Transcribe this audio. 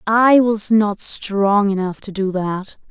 I was not strong enough to do that.